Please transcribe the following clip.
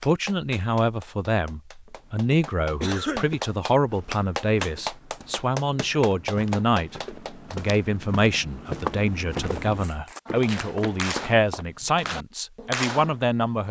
Fortunately, however, for them, a Negro who was privy to the horrible plan of Davis swam on shore during the night and gave information of the danger to the governor. Owing to all these cares and excitements, every one of their number